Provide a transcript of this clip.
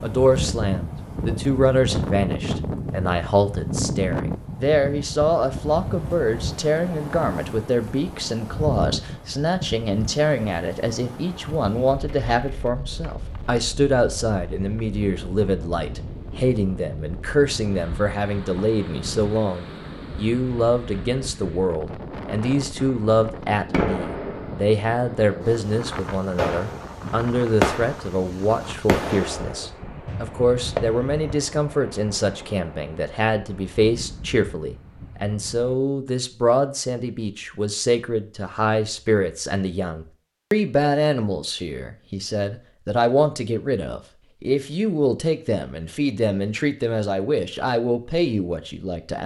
A door slammed. The two runners vanished, and I halted, staring. There he saw a flock of birds tearing a garment with their beaks and claws, snatching and tearing at it as if each one wanted to have it for himself. I stood outside in the meteor's livid light, hating them and cursing them for having delayed me so long. You loved against the world, and these two loved at me. They had their business with one another, under the threat of a watchful fierceness. Of course, there were many discomforts in such camping that had to be faced cheerfully, and so this broad sandy beach was sacred to high spirits and the young. 3 bad animals here, he said, that I want to get rid of. If you will take them and feed them and treat them as I wish, I will pay you what you'd like to